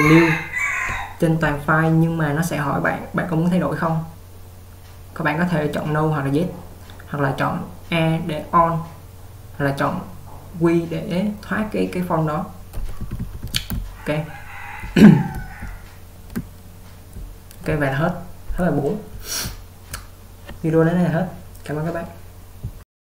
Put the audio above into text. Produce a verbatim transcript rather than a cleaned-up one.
new trên toàn file, nhưng mà nó sẽ hỏi bạn bạn có muốn thay đổi không. Các bạn có thể chọn no hoặc là yes, hoặc là chọn A để on, hoặc là chọn quy để thoát cái cái form đó. Ok. Ok, vậy là hết hết bài bốn. Video đến đây là hết. Cảm ơn các bạn.